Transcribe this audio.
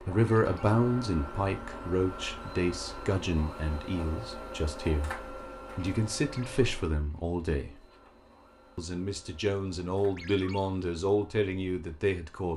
The river abounds in pike, roach, dace, gudgeon and eels just here, and you can sit and fish for them all day. And Mr. Jones and old Billy Maunders all telling you that they had caught